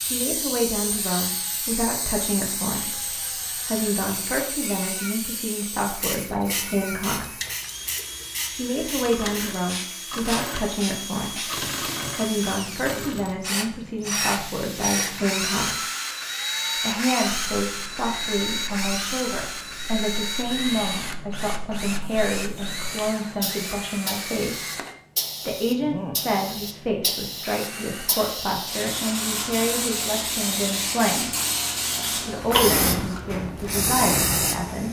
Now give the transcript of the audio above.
Create a way down to Rome without touching at Florence, having gone first to Venice and then proceeding southward by the same coast. He made her way down to Rome without touching at Florence, having gone first to Venice and then proceeding southward by the same coast. A hand placed softly on my shoulder, and at the same moment I felt something hairy and cologne-scented brushing my face. The agent said his face was striped with court plaster and he carried his left hand in a sling. It always seems to desire to happen.